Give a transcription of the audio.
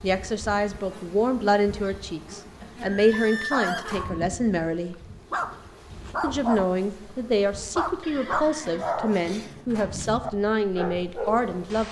The exercise brought the warm blood into her cheeks and made her inclined to take her lesson merrily. Of knowing that they are secretly repulsive to men who have self-denyingly made ardent love